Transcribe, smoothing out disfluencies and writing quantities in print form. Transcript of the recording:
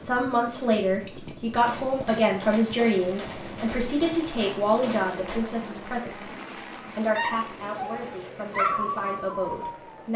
Some months later, he got home again from his journeyings and proceeded to take Wali Dad the princess's present, and are cast out worldly from their confined abode.